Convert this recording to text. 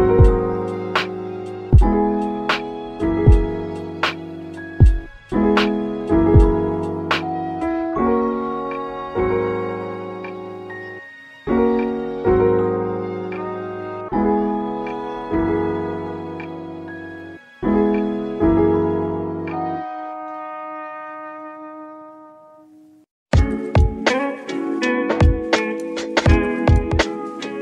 (no speech)